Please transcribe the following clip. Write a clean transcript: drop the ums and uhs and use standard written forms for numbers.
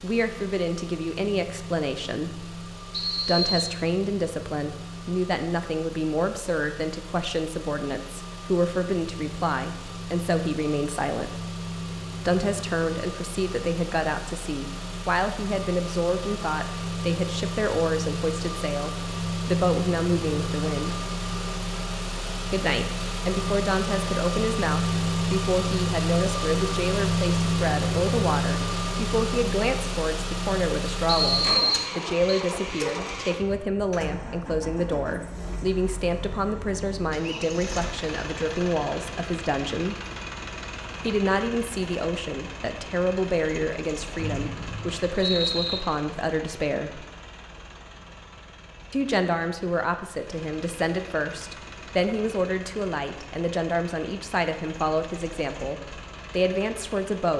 We are forbidden to give you any explanation. Dantes, trained in discipline, knew that nothing would be more absurd than to question subordinates, who were forbidden to reply, and so he remained silent. Dantes turned and perceived that they had got out to sea. While he had been absorbed in thought, they had shipped their oars and hoisted sail. The boat was now moving with the wind. "Good night." And before Dantes could open his mouth, before he had noticed where the jailer placed bread or the water, before he had glanced towards the corner where the straw was, the jailer disappeared, taking with him the lamp and closing the door, leaving stamped upon the prisoner's mind the dim reflection of the dripping walls of his dungeon. He did not even see the ocean, that terrible barrier against freedom, which the prisoners look upon with utter despair. 2 gendarmes who were opposite to him descended first. Then he was ordered to alight, and the gendarmes on each side of him followed his example. They advanced towards a boat